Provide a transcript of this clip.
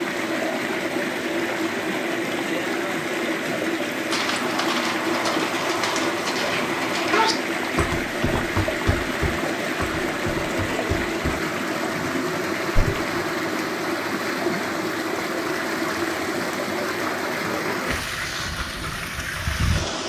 (no speech)